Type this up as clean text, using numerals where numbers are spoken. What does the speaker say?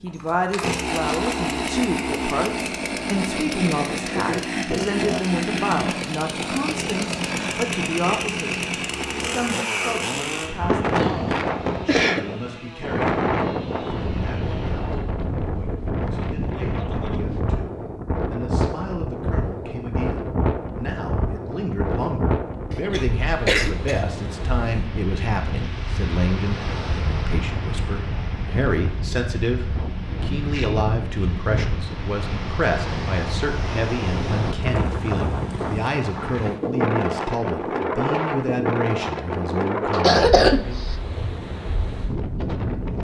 He divided his flowers into 2 equal parts, and sweeping off his hat, presented them with a bow, not to Constance, but to the officers. Somewhat sulkily passed them on. Children must be carried out. So it lingered on the other 2, and the smile of the colonel came again. Now it lingered longer. If everything happened for the best, it's time it was happening, said Langdon, in a patient whisper. Harry, sensitive, keenly alive to impressions, was impressed by a certain heavy and uncanny feeling. The eyes of Colonel Leonidas Talbot beamed with admiration of his old comrade.